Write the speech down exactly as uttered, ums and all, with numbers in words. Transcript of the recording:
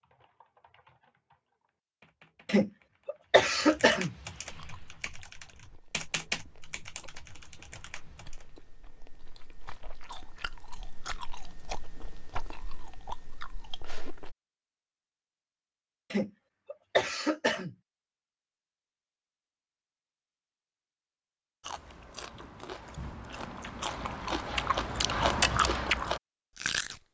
(no speech)